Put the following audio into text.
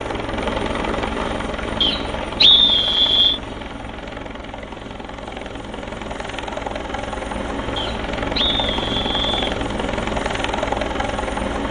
(no speech)